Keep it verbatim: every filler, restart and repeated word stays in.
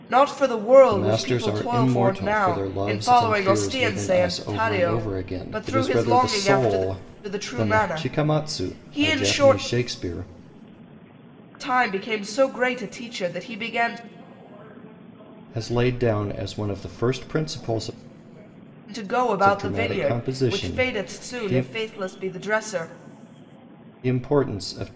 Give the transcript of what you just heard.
Not for the world would people toil for it now, in following Ostiense and Taddeo, but through his longing after the, the true mana. He, in short, Shakespeare. time became so great a teacher that he began has laid down as one of the first principles of to go about the vineyard, which fadeth soon if faithless be the dresser. The importance of